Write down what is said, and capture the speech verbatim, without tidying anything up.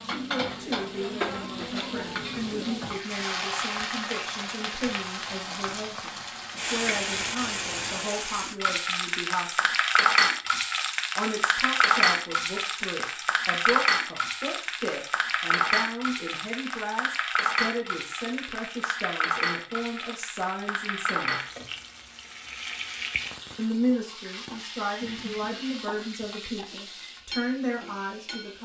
She hoped to be living among her friends, and would meet with many of the same convictions and opinions as her husband, whereas, in contrast, the whole population would be hostile. On its top shelf was Book Three, a book a foot thick and bound in heavy brass studded with semi precious stones in the form of signs and symbols. The ministry, in striving to lighten the burdens of the people, turned their eyes to the